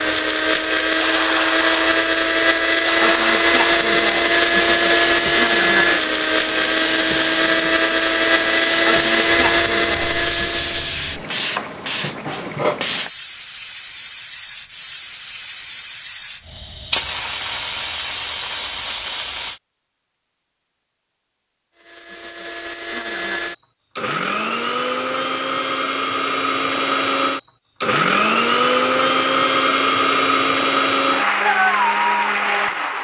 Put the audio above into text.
(no speech)